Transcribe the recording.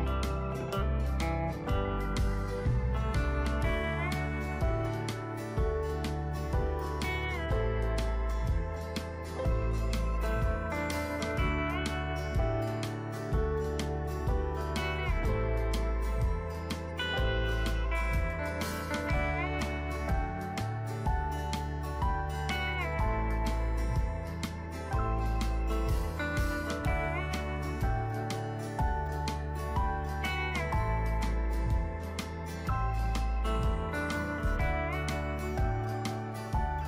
(no speech)